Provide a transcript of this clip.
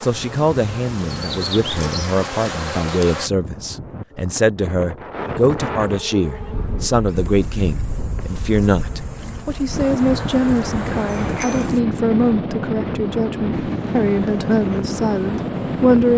So she called a handmaid that was with her in her apartment by way of service, and said to her, "Go to Ardashir, son of the great king, and fear not." "What you say is most generous and kind. I don't need for a moment to correct your judgment." Harry had held silent, wondering